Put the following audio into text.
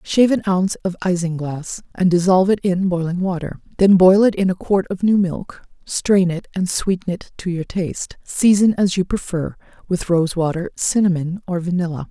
Shave an ounce of isinglass and dissolve it in boiling water. Then boil it in a quart of new milk. Strain it and sweeten it to your taste. Season as you prefer with rose water, cinnamon, or vanilla.